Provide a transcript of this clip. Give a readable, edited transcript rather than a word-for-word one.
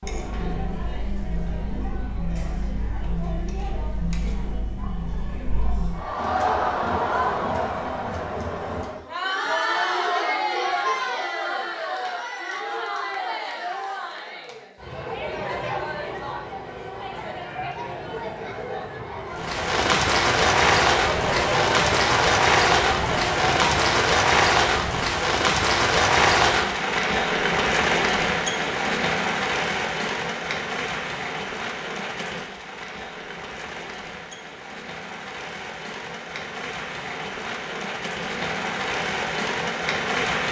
(no speech)